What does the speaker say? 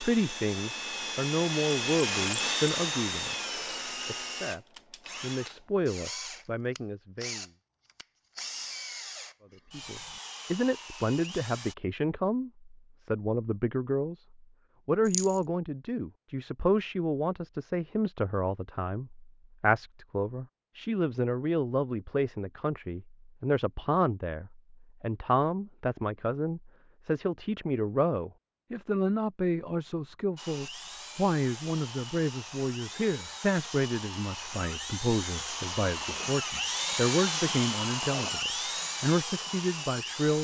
Pretty things are no more worldly than ugly ones, except when they spoil us by making us vain of other people. "Isn't it splendid to have vacation come?" said one of the bigger girls. "What are you all going to do?" "Do you suppose she will want us to say hymns to her all the time?" asked Clover. "She lives in a real lovely place in the country, and there's a pond there, and Tom, that's my cousin, says he'll teach me to row." "If the Lenape are so skillful, why is one of their bravest warriors here?" Exasperated as much by his composure as by his good fortune, their words became unintelligible, and were succeeded by shrill